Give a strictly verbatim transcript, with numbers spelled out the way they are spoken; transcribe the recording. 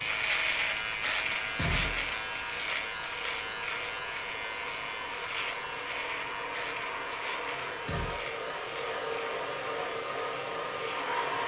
(no speech)